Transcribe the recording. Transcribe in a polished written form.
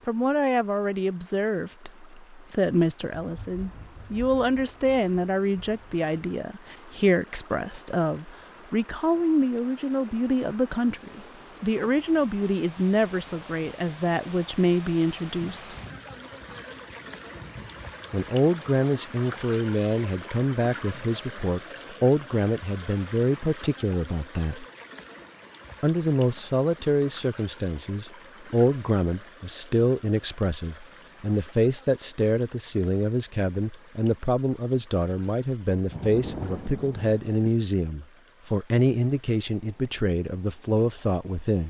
"From what I have already observed," said Mr. Ellison, "you will understand that I reject the idea, here expressed, of recalling the original beauty of the country. The original beauty is never so great as that which may be introduced." When old Granite's inquiry man had come back with his report, old Granite had been very particular about that. Under the most solitary circumstances, old Granite was still inexpressive, and the face that stared at the ceiling of his cabin and the problem of his daughter might have been the face of a pickled head in a museum, for any indication it betrayed of the flow of thought within.